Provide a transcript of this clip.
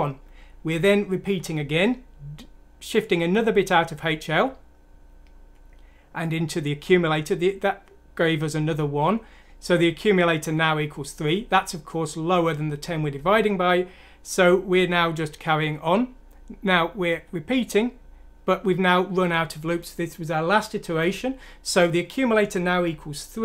on. We're then repeating again, shifting another bit out of HL and into the accumulator. That gave us another 1. So the accumulator now equals 3. That's of course lower than the 10 we're dividing by. So we're now just carrying on. Now we're repeating, but we've now run out of loops. This was our last iteration. So the accumulator now equals 3.